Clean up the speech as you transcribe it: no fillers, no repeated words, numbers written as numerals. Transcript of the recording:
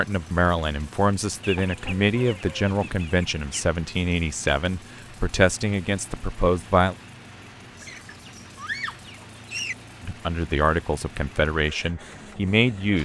of Maryland informs us that in a committee of the General Convention of 1787, protesting against the proposed violence under the Articles of Confederation, he made use